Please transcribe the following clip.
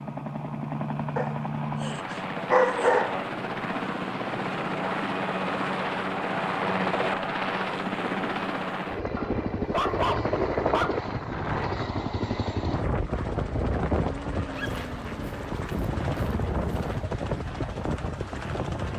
(no speech)